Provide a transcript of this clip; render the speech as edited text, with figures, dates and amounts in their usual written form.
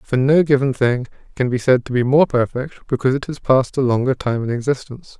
For no given thing can be said to be more perfect because it has passed a longer time in existence.